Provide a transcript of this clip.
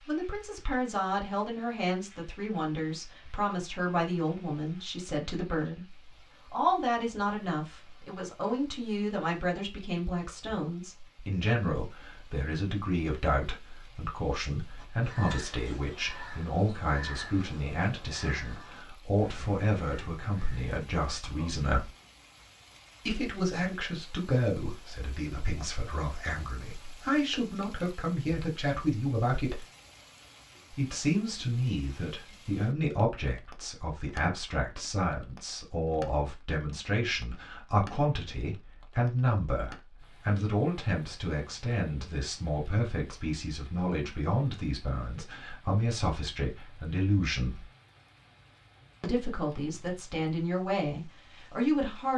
When the Princess Parizade held in her hands the 3 wonders promised her by the old woman, she said to the bird, "All that is not enough. It was owing to you that my brothers became black stones." In general, there is a degree of doubt and caution and modesty which, in all kinds of scrutiny and decision, ought forever to accompany a just reasoner. "If it was anxious to go," said Adela Pingsford rather angrily, "I should not have come here to chat with you about it." It seems to me that the only objects of the abstract science or of demonstration are quantity and number, and that all attempts to extend this more perfect species of knowledge beyond these bounds are mere sophistry and illusion. The difficulties that stand in your way, or you would hardly